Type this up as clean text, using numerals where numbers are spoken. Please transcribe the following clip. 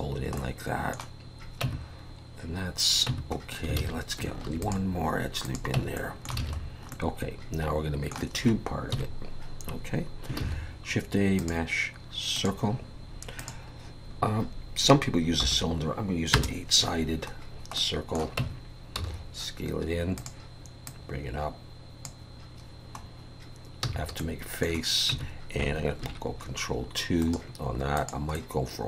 pull it in like that. And that's okay. Let's get one more edge loop in there. Okay, now we're going to make the tube part of it. Okay, Shift A, mesh, circle. Some people use a cylinder. I'm going to use an 8-sided circle. Scale it in, bring it up. I have to make a face, and I'm going to go Control 2 on that. I might go for